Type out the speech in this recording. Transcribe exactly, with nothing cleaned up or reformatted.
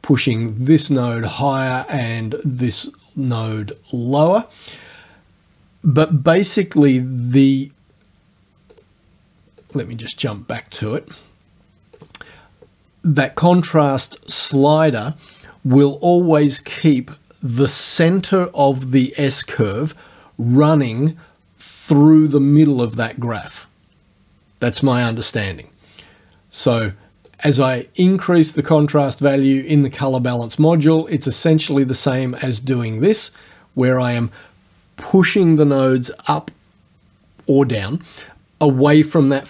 pushing this node higher and this node lower. But basically the, let me just jump back to it. That contrast slider will always keep the center of the S-curve running through the middle of that graph. That's my understanding. So as I increase the contrast value in the color balance module, it's essentially the same as doing this, where I am pushing the nodes up or down away from that